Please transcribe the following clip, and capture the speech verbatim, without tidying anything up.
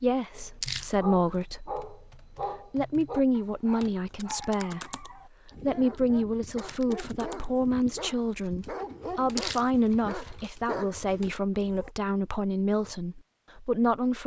"Yes," said Margaret. "Let me bring you what money I can spare. Let me bring you a little food for that poor man's children. I'll be fine enough if that will save me from being looked down upon in Milton, but not on